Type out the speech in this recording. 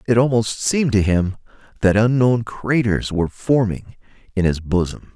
It almost seemed to him that unknown craters were forming in his bosom.